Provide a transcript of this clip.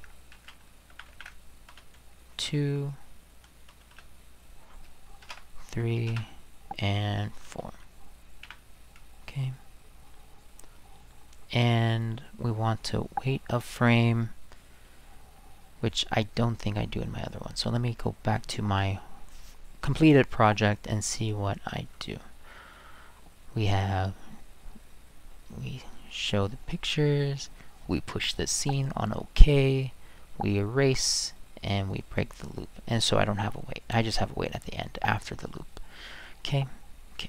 2, 3, and 4. Okay. And we want to wait a frame, which I don't think I do in my other one. So let me go back to my completed project and see what I do. We show the pictures, we push the scene on OK, we erase, and we break the loop. And so I don't have a wait. I just have a wait at the end after the loop. Okay.